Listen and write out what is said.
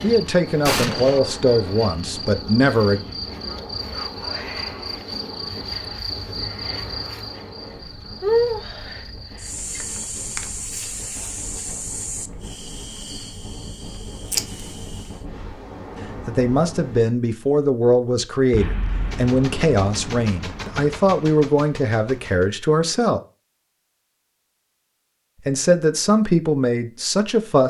He had taken up an oil stove once, but never again. That they must have been before the world was created, and when chaos reigned. I thought we were going to have the carriage to ourselves, and said that some people made such a fuss